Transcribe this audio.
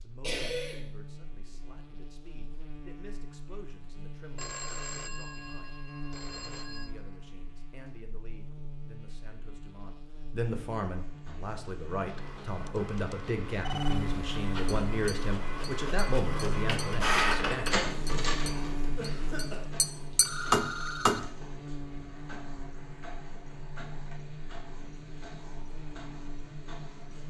The motor of the Kingbird suddenly slackened its speed, and it missed explosions in the trembling that dropped behind. The other machines, Andy in the lead, then the Santos Dumont, then the Farman, lastly the Wright. Tom opened up a big gap between his machine and the one nearest him, which at that moment was the Antoinette's disadvantage.